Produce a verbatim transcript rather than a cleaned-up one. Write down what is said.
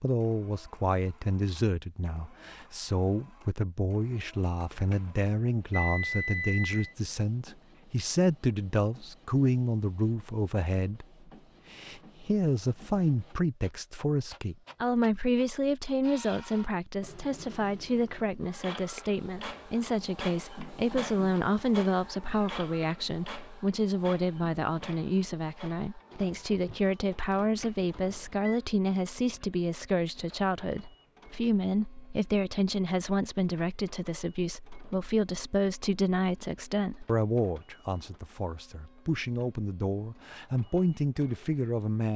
But all was quiet and deserted now, so, with a boyish laugh and a daring glance at the dangerous descent, he said to the doves cooing on the roof overhead, "Here's a fine pretext for escape." All of my previously obtained results in practice testify to the correctness of this statement. In such a case, Apis alone often develops a powerful reaction, which is avoided by the alternate use of aconite. Thanks to the curative powers of Apis, scarlatina has ceased to be a scourge to childhood. Few men, if their attention has once been directed to this abuse, will feel disposed to deny its extent. "Reward," answered the forester, pushing open the door and pointing to the figure of a man